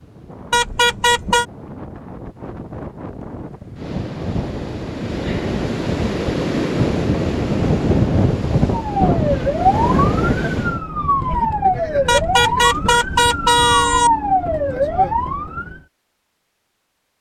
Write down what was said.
(no speech)